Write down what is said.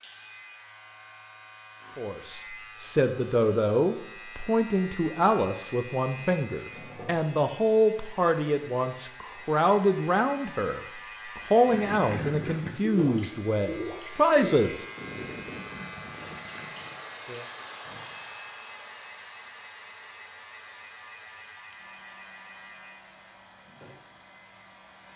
"Of course," said the Dodo, pointing to Alice with one finger, and the whole party at once crowded round her, calling out in a confused way, "Prizes!"